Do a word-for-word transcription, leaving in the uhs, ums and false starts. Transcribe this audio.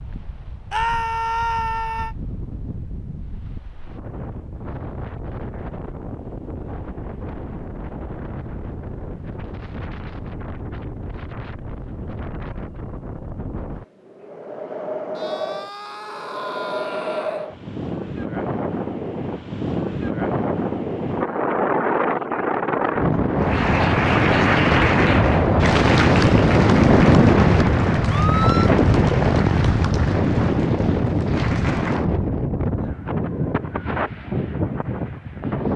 (no speech)